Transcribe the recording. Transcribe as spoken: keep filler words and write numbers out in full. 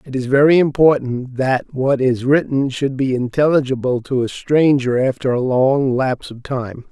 It is very important that what is written should be intelligible to a stranger after a long lapse of time.